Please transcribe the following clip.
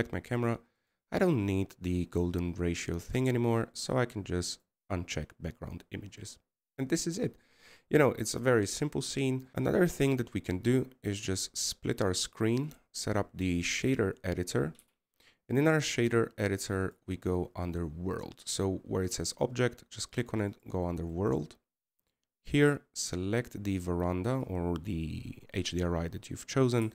my camera, I don't need the golden ratio thing anymore, so I can just uncheck background images. And this is it. You know, it's a very simple scene. Another thing that we can do is just split our screen, set up the shader editor. And in our shader editor, we go under world. So where it says object, just click on it, go under world. Here, select the veranda or the HDRI that you've chosen.